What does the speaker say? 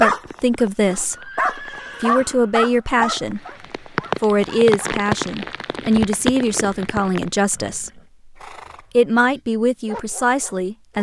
But think of this. If you were to obey your passion, for it is passion, and you deceive yourself in calling it justice, it might be with you precisely as